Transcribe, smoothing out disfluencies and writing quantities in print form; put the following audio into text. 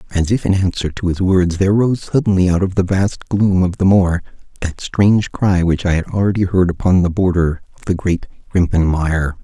As if in answer to his words, there rose suddenly out of the vast gloom of the moor that strange cry which I had already heard upon the border of the great Grimpen Mire.